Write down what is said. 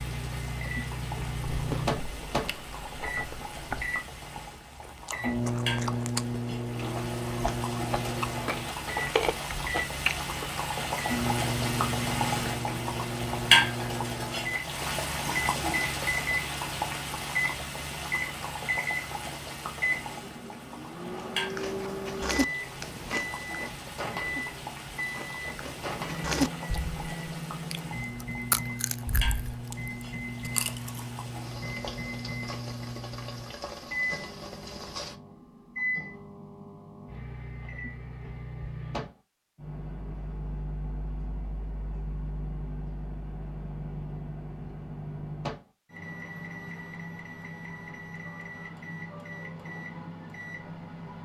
(no speech)